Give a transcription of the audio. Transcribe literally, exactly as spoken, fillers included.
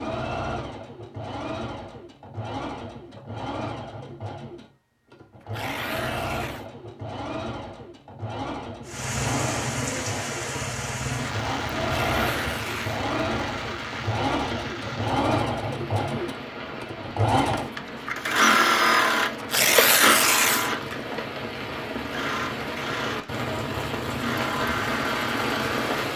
(no speech)